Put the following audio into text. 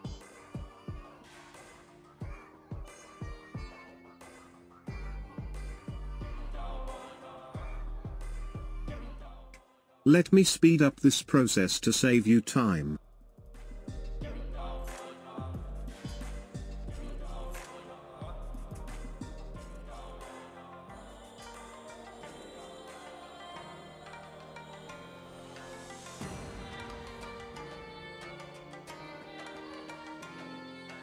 Let me speed up this process to save you time.